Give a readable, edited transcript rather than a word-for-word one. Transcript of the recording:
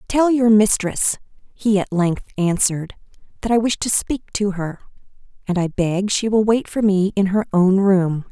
"Tell your mistress," he at length answered, "that I wish to speak to her, and I beg she will wait for me in her own room."